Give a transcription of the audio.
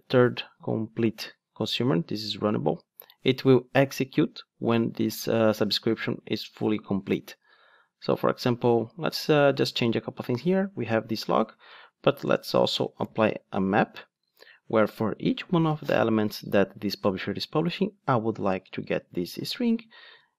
third complete consumer. This is runnable. It will execute when this subscription is fully complete. So for example, let's just change a couple of things here. We have this log, but let's also apply a map where for each one of the elements that this publisher is publishing, I would like to get this string,